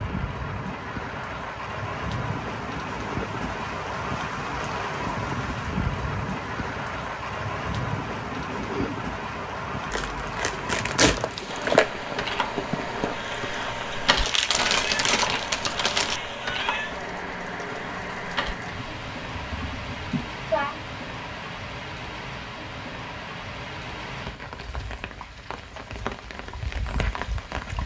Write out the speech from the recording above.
(no speech)